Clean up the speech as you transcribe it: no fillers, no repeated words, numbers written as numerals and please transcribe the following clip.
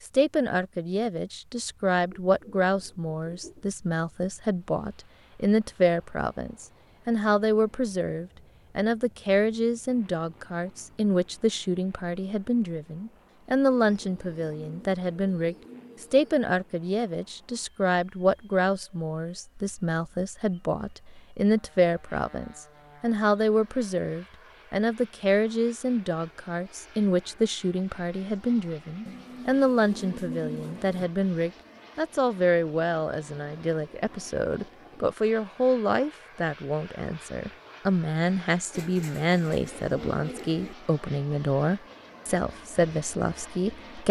Stepan Arkadyevitch described what grouse moors this Malthus had bought in the Tver province, and how they were preserved, and of the carriages and dog-carts in which the shooting party had been driven, and the luncheon pavilion that had been rigged. Stepan Arkadyevitch described what grouse moors this Malthus had bought in the Tver province, and how they were preserved, and of the carriages and dog-carts in which the shooting party had been driven, and the luncheon pavilion that had been rigged. That's all very well as an idyllic episode, but for your whole life, that won't answer. A man has to be manly, said Oblonsky, opening the door. Self, said Veslovsky,